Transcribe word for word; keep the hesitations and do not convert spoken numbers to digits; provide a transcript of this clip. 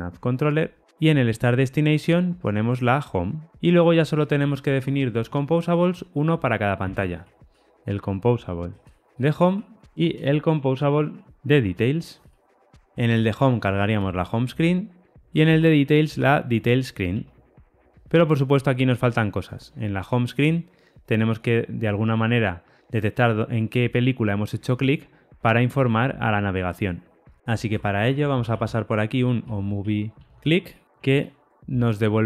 App Controller y en el Start Destination ponemos la Home. Y luego ya solo tenemos que definir dos composables, uno para cada pantalla. El composable de Home y el composable de Details. En el de Home cargaríamos la Home Screen y en el de Details la Detail Screen. Pero por supuesto aquí nos faltan cosas. En la Home Screen tenemos que de alguna manera detectar en qué película hemos hecho clic para informar a la navegación. Así que para ello vamos a pasar por aquí un OnMovie Click que nos devuelve